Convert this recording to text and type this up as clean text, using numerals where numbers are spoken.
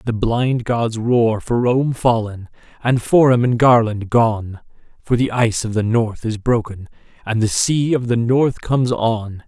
The blind gods roar for Rome fallen, and Forum and Garland gone, for the ice of the north is broken, and the sea of the north comes on.